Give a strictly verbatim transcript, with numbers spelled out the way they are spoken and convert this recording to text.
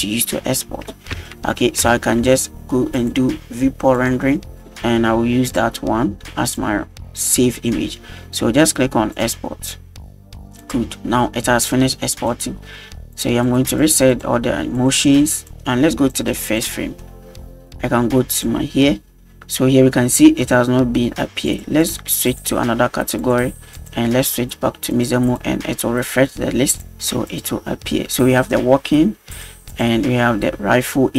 to use to export. Okay, so I can just go and do viewport rendering, and I will use that one as my save image. So just click on export. Good, now it has finished exporting. So I'm going to reset all the motions, and let's go to the first frame. I can go to my here. So here we can see it has not been appear. Let's switch to another category, and let's switch back to Mixamo, and it will refresh the list, so it will appear. So we have the walking, and we have the rifle